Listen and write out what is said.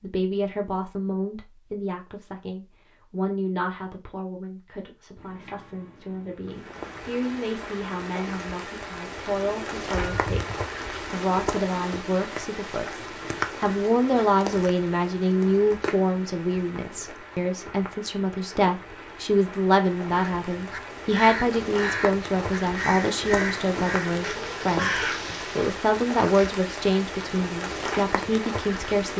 the baby at her bosom moaned, in the act of sucking. One knew not how the poor woman could supply sustenance to another being. Here you may see how men have multiplied toil for toil's sake, have wrought for divine work superfluous, have worn their lives away in imagining new forms of weariness. And since her mother's death, she was 11 when that happened, he had by degrees grown to represent all that she understood by the word friend. It was seldom that words were exchanged between them. The opportunity came scarcely